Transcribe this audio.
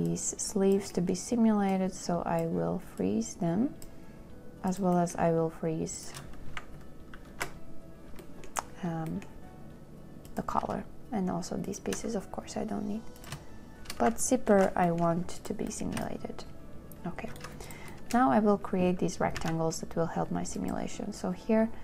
these sleeves to be simulated, so I will freeze them, as well as I will freeze the collar, and also these pieces of course I don't need, but zipper I want to be simulated. Okay, now I will create these rectangles that will help my simulation. So here